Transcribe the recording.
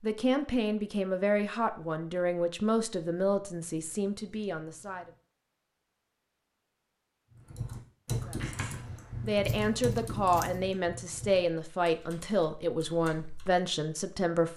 The campaign became a very hot one, during which most of the militancy seemed to be on the side of. They had answered the call, and they meant to stay in the fight until it was won. Vention, September